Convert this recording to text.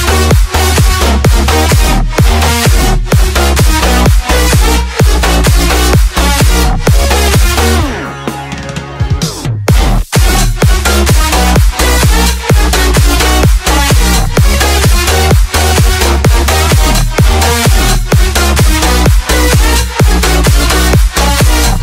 (no speech)